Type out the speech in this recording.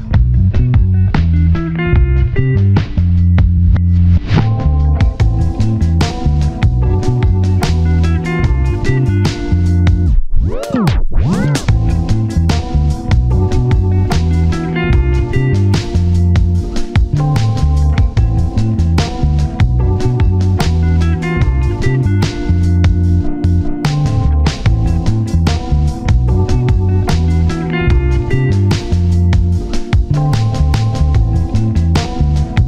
(no speech)